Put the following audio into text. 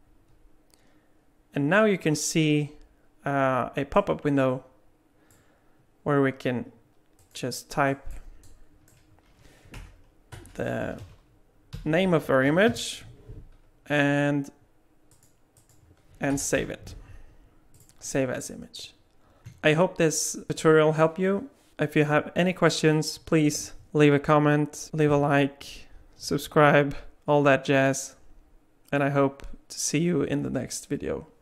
And now you can see a pop-up window where we can just type the name of our image and save it. Save as image. I hope this tutorial helped you. If you have any questions, please leave a comment, leave a like, subscribe, all that jazz. And I hope to see you in the next video.